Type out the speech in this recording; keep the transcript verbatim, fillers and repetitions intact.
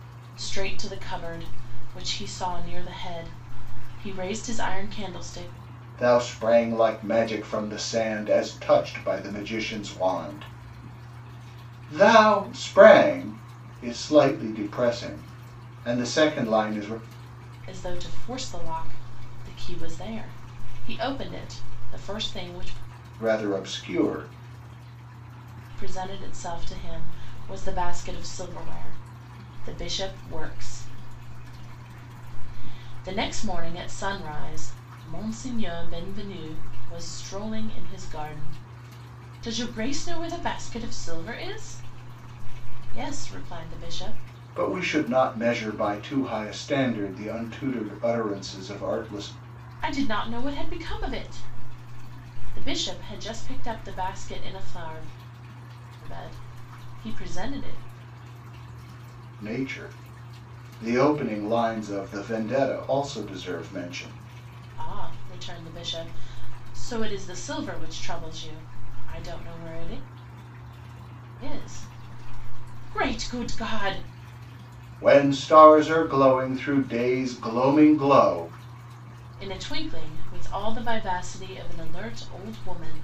straight to the cupboard, which he saw near the head. He raised his iron candlestick. Thou sprang like magic from the sand, as touched by the magician's wand. Thou sprang is slightly depressing, and the second line is... As though to force the lock, the key was there. He opened it. The first thing which... rather obscure... presented itself to him was the basket of silverware. The bishop works. The next morning at sunrise, Monseigneur Bienvenu was strolling in his garden. "Does your grace know where the basket of silver is?" "Yes," replied the bishop. "But we should not measure by too high a standard the untutored utterances of artless..." "I did not know what had become of it." The bishop had just picked up the basket in a flower bed. He presented it. Nature. The opening lines of the Vendetta also deserve mention. "Ah," returned the bishop, "so it is the silver which troubles you. I don't know where it is." "Great good God!" "When stars are glowing through day's gloaming glow." In a twinkling, with all the vivacity of an alert old woman,